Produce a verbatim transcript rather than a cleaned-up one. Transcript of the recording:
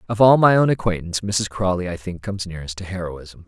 Of all my own acquaintance, Missus Crawley, I think, comes nearest to heroism.